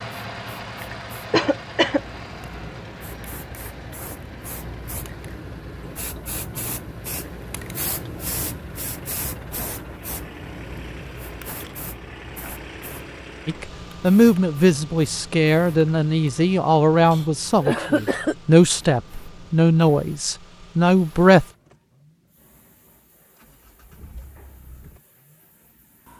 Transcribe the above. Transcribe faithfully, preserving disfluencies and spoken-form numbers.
The movement visibly scared and uneasy, all around was solitude. No step, no noise, no breath.